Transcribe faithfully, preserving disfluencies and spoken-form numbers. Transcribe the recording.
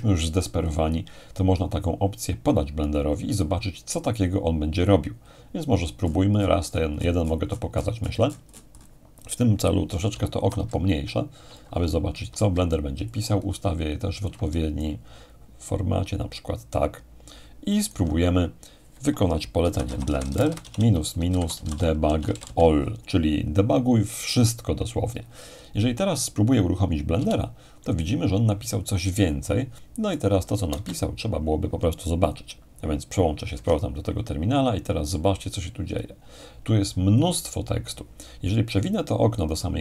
już zdesperowani, to można taką opcję podać Blenderowi i zobaczyć, co takiego on będzie robił. Więc może spróbujmy, raz ten jeden mogę to pokazać, myślę. W tym celu troszeczkę to okno pomniejsze, aby zobaczyć, co Blender będzie pisał. Ustawię je też w odpowiednim formacie, na przykład tak. I spróbujemy wykonać polecenie Blender minus minus debug all, czyli debuguj wszystko dosłownie. Jeżeli teraz spróbuję uruchomić Blendera, to widzimy, że on napisał coś więcej. No i teraz to, co napisał, trzeba byłoby po prostu zobaczyć. A więc przełączę się z powrotem do tego terminala i teraz zobaczcie, co się tu dzieje. Tu jest mnóstwo tekstu. Jeżeli przewinę to okno do samej